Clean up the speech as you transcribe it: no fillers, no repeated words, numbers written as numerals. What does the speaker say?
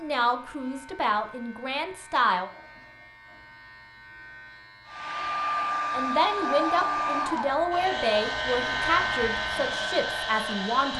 now cruised about in grand style, and then he went up into Delaware Bay, where he captured such ships as he wanted.